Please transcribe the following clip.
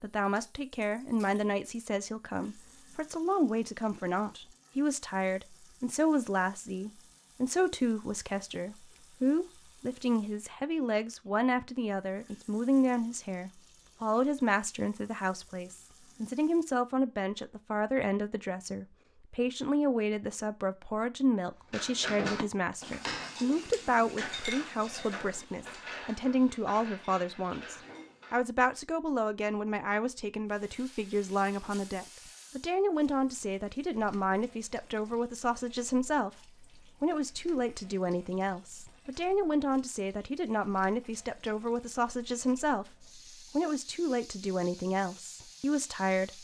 But thou must take care, and mind the nights he says he'll come, for it's a long way to come for naught." He was tired, and so was Lassie, and so too was Kester, who, lifting his heavy legs one after the other and smoothing down his hair, followed his master into the house-place, and sitting himself on a bench at the farther end of the dresser, patiently awaited the supper of porridge and milk which he shared with his master. He moved about with pretty household briskness, attending to all her father's wants. I was about to go below again when my eye was taken by the two figures lying upon the deck, but Daniel went on to say that he did not mind if he stepped over with the sausages himself, when it was too late to do anything else. He was tired,